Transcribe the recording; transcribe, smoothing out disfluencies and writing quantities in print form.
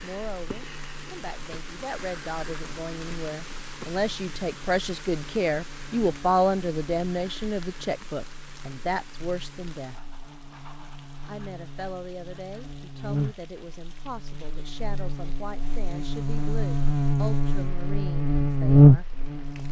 Moreover, come back, Binky. That red dot isn't going anywhere. Unless you take precious good care, you will fall under the damnation of the checkbook, and that's worse than death. I met a fellow the other day who told me that it was impossible that shadows on white sand should be blue. Ultramarine, they are.